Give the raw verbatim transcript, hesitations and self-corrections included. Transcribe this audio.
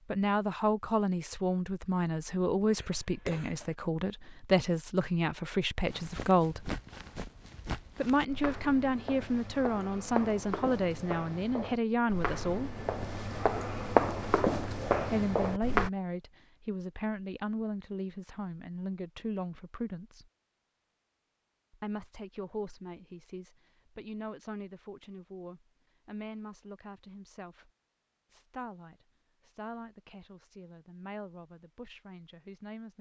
But now the whole colony swarmed with miners who were always prospecting, as they called it, that is, looking out for fresh patches of gold. "But mightn't you have come down here from the Turon on Sundays and holidays now and then, and had a yarn with us all?" Having been lately married, he was apparently unwilling to leave his home, and lingered too long for prudence. "I must take your horse, mate," he says, "but you know it's only the fortune of war. A man must look after himself." Starlight! Starlight the cattle stealer, the mail robber, the bush ranger, whose name is